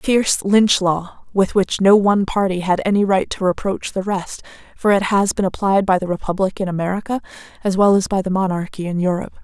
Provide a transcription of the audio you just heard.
fierce lynch law, with which no one party had any right to reproach the rest, for it has been applied by the Republic in America, as well as by the monarchy in Europe.